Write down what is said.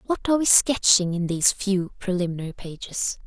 What are we sketching in these few preliminary pages?